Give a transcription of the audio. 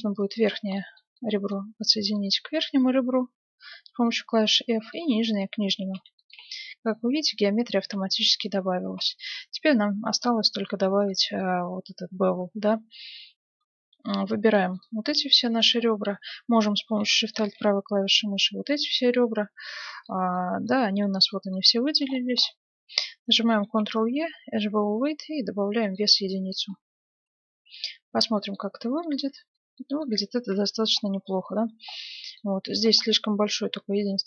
Нужно будет верхнее ребро подсоединить к верхнему ребру с помощью клавиши F и нижнее к нижнему. Как вы видите, геометрия автоматически добавилась. Теперь нам осталось только добавить вот этот bevel. Да? Выбираем вот эти все наши ребра. Можем с помощью Shift-Alt правой клавиши мыши вот эти все ребра. Да, они у нас вот они все выделились. Нажимаем Ctrl-E, Edge Bevel Weight и добавляем вес единицу. Посмотрим, как это выглядит. Выглядит это достаточно неплохо. Да? Вот. Здесь слишком большой только единственный